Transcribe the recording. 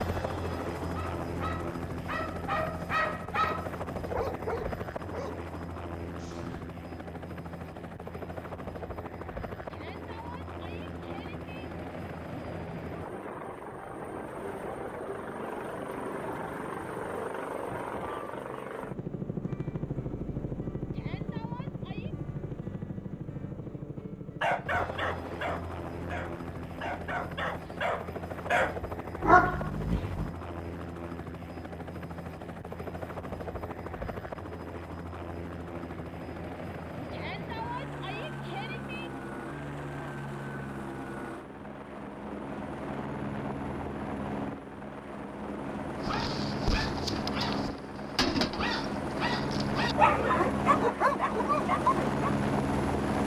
(no speech)